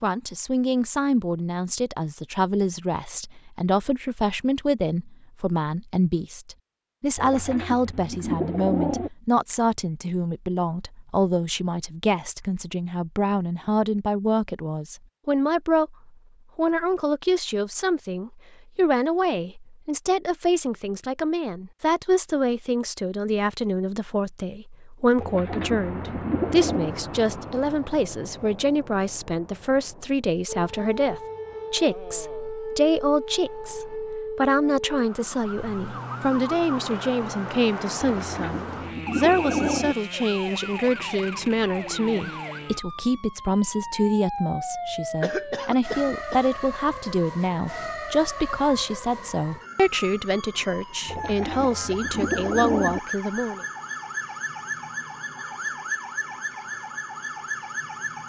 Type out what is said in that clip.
front, a swinging signboard announced it as the Traveller's Rest and offered refreshment within for man and beast. Miss Allison held Betty's hand a moment, not certain to whom it belonged, although she might have guessed, considering how brown and hardened by work it was. When our uncle accused you of something, you ran away, instead of facing things like a man. That was the way things stood on the afternoon of the 4th day, when court adjourned. This makes just 11 places where Jenny Brice spent the first 3 days after her death. Chicks. Day-old chicks. But I'm not trying to sell you any. From the day Mr. Jameson came to Sunnyside, there was a subtle change in Gertrude's manner to me. It will keep its promises to the utmost, she said, and I feel that it will have to do it now, just because she said so. Gertrude went to church, and Halsey took a long walk in the morning.